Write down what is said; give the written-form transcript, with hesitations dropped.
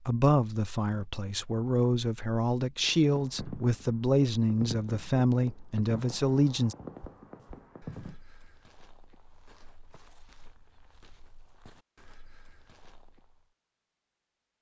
Above the fireplace were rows of heraldic shields with the blazonings of the family and of its allegiance.